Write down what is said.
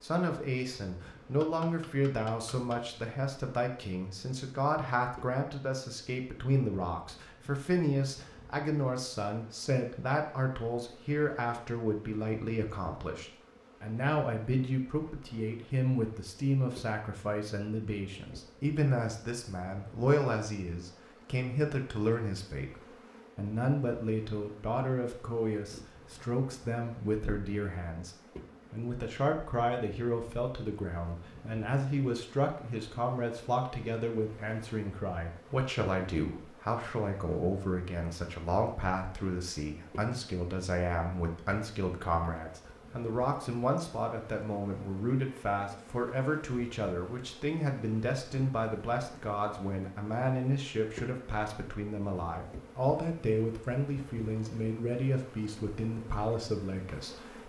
Son of Aeson, no longer fear thou so much the hest of thy king, since God hath granted us escape between the rocks. For Phineus, Agenor's son, said that our toils hereafter would be lightly accomplished. And now I bid you propitiate him with the steam of sacrifice and libations, even as this man, loyal as he is, came hither to learn his fate. And none but Leto, daughter of Coeus, strokes them with her dear hands. And with a sharp cry the hero fell to the ground, and as he was struck his comrades flocked together with answering cry. What shall I do? How shall I go over again such a long path through the sea, unskilled as I am with unskilled comrades? And the rocks in one spot at that moment were rooted fast forever to each other, which thing had been destined by the blessed gods when a man in his ship should have passed between them alive. All that day with friendly feelings made ready of feast within the palace of Lycus.